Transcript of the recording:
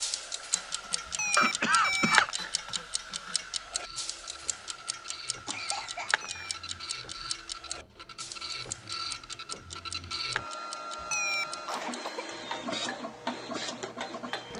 (no speech)